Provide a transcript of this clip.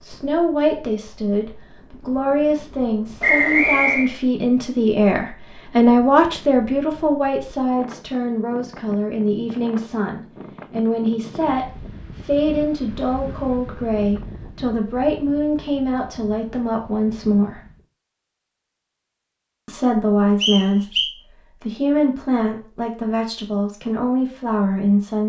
Snow white they stood, glorious things 7,000 feet into the air, and I watched their beautiful white sides turn rose color in the evening sun, and when he set, fade into dull cold gray, till the bright moon came out to light them up once more. Said the wise man, the human plant, like the vegetables, can only flower in sunshine.